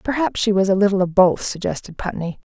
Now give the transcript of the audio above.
Perhaps she was a little of both, suggested Putney.